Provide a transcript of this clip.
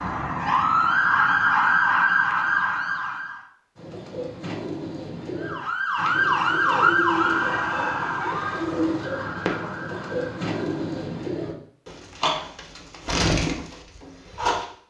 (no speech)